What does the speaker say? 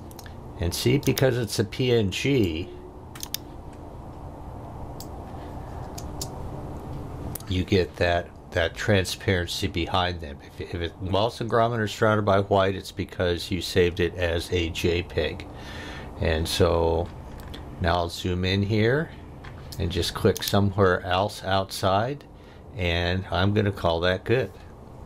And see, because it's a PNG, you get that transparency behind them. While it's a grommet surrounded by white, it's because you saved it as a JPEG. And so now I'll zoom in here and just click somewhere else outside, and I'm going to call that good.